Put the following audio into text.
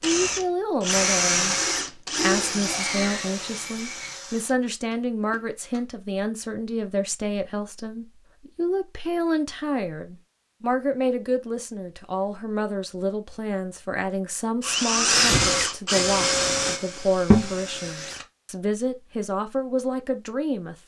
"Who's really ill, Madame?" asked Mrs. Dale anxiously, misunderstanding Margaret's hint of the uncertainty of their stay at Helston. "You look pale and tired." Margaret made a good listener to all her mother's little plans for adding some small comfort to the lot of the poor parishioners. His visit, his offer, was like a dream, a